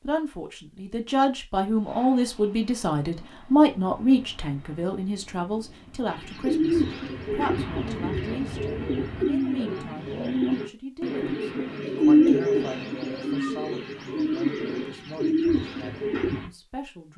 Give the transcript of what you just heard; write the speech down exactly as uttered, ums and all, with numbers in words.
But unfortunately the judge by whom all this would be decided might not reach Tankerville in his travels till after Christmas, perhaps not till after Easter, and in the meantime, what should he do with himself? Quite terrified for Solomon, this morning, special